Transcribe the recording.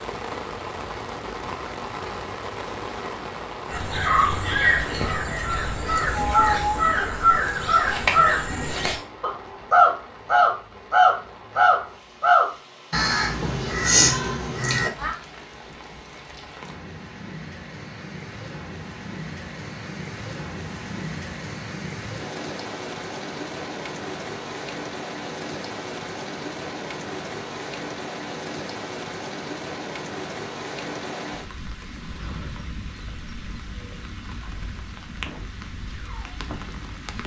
(no speech)